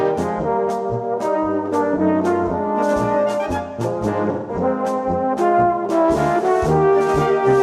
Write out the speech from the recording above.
(no speech)